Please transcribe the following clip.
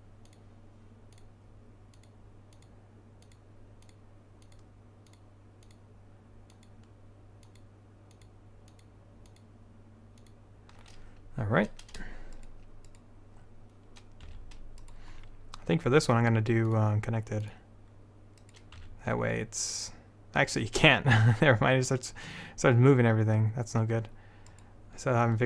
All right. I think for this one I'm going to do connected. That way it's... Actually, you can't. Never mind. It starts moving everything. That's no good. So I'm